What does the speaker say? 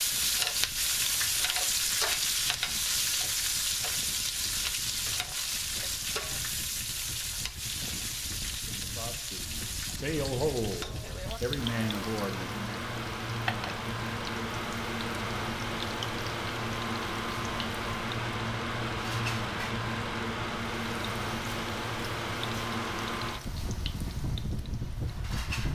Sail ho, every man aboard.